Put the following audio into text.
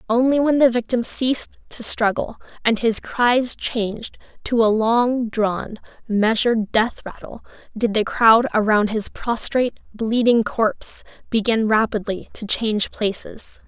Only when the victim ceased to struggle and his cries changed to a long-drawn, measured death rattle did the crowd around his prostrate, bleeding corpse begin rapidly to change places.